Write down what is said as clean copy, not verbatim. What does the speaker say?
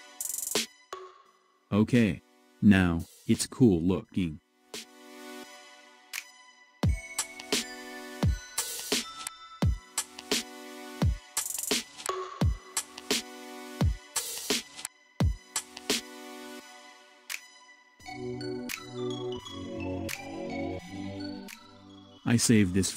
Okay. Now, it's cool looking. I save this